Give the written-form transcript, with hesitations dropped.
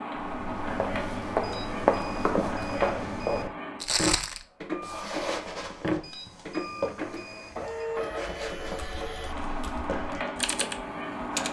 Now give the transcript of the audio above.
(no speech)